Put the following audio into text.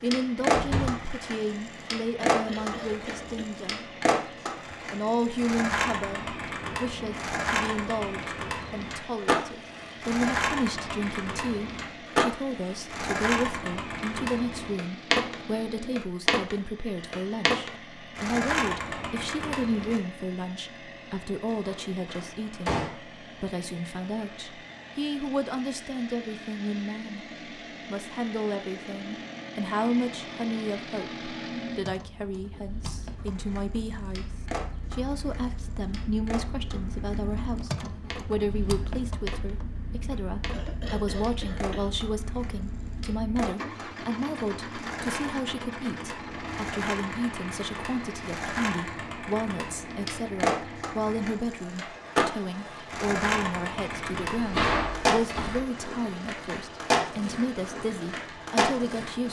inundocumented plain lay under my greatest danger, and all human hubbub wisheth to be indulged and tolerated. When we had finished drinking tea, she told us to go with her into the next room, where the tables had been prepared for lunch, and I wondered if she had any room for lunch after all that she had just eaten. But I soon found out. He who would understand everything in man must handle everything, and how much honey of hope did I carry hence into my beehives. She also asked them numerous questions about our house, whether we were pleased with her, etc. I was watching her while she was talking to my mother, and marveled to see how she could eat, after having eaten such a quantity of candy, walnuts, etc., while in her bedroom, towing or bowing our heads to the ground. It was very tiring at first, and made us dizzy until we got used